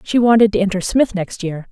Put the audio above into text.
She wanted to enter Smith next year.